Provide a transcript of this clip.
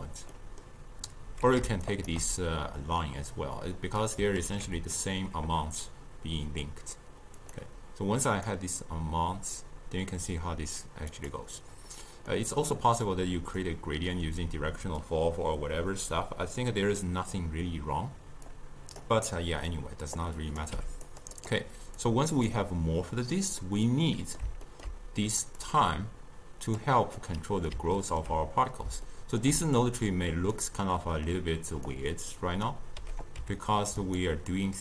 Or you can take this line as well, because they're essentially the same amount being linked. Okay, so once I have this amount, then you can see how this actually goes. It's also possible that you create a gradient using directional fold or whatever stuff. I think there is nothing really wrong, but yeah, anyway, it does not really matter. Okay, so once we have morphed this, we need this time to help control the growth of our particles. So this node tree may look kind of a little bit weird right now, because we are doing